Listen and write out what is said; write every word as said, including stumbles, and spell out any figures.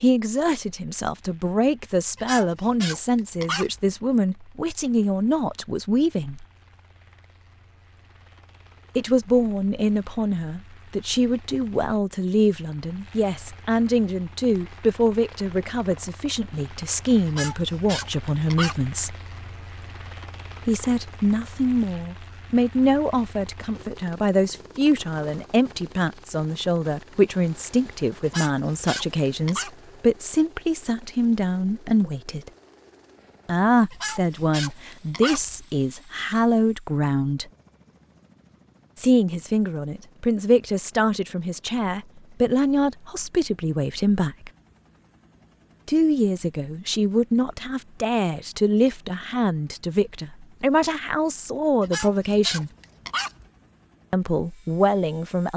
He exerted himself to break the spell upon his senses which this woman, wittingly or not, was weaving. It was borne in upon her that she would do well to leave London, yes, and England too, before Victor recovered sufficiently to scheme and put a watch upon her movements. He said nothing more, made no offer to comfort her by those futile and empty pats on the shoulder which were instinctive with man on such occasions, but simply sat him down and waited. "Ah," said one, "this is hallowed ground." Seeing his finger on it, Prince Victor started from his chair, but Lanyard hospitably waved him back. Two years ago she would not have dared to lift a hand to Victor, no matter how sore the provocation. Temple welling from